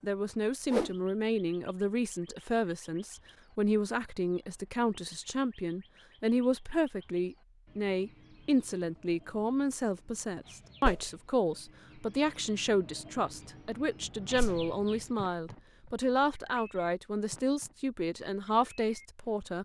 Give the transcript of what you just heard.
There was no symptom remaining of the recent effervescence when he was acting as the Countess's champion, and he was perfectly, nay, insolently calm and self-possessed. Right, of course, but the action showed distrust, at which the general only smiled, but he laughed outright when the still stupid and half-dazed porter